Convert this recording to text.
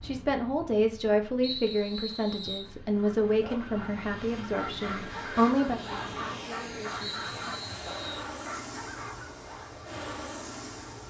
She spent whole days joyfully figuring percentages, and was awakened from her happy absorption only by the calculations.